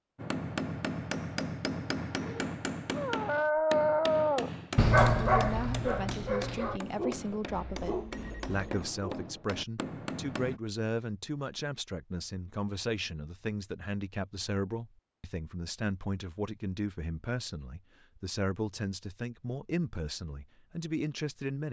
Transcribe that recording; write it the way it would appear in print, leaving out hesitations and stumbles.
He would now have prevented his drinking every single drop of it. Lack of self-expression, too great reserve and too much abstractness in conversation are the things that handicap the cerebral. I think from the standpoint of what it can do for him personally, the cerebral tends to think more impersonally and to be interested in many